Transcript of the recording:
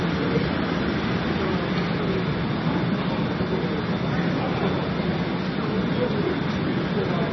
(no speech)